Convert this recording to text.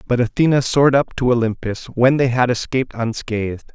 But Athena soared up to Olympus when they had escaped unscathed.